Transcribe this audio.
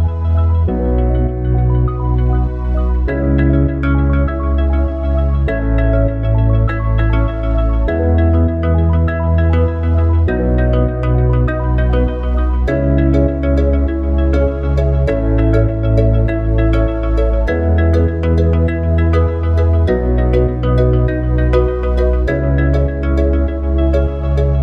(no speech)